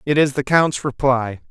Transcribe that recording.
It is the Count's reply.